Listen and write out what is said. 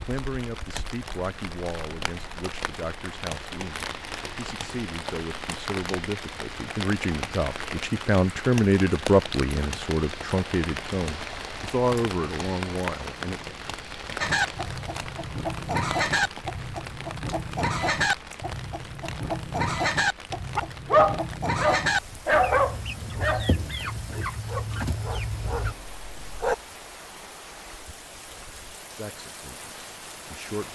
clambering up the steep rocky wall against which the doctor's house leaned. He succeeded, though with considerable difficulty, in reaching the top, which he found terminated abruptly in a sort of truncated cone. He thought over it a long while, and saxophone, a short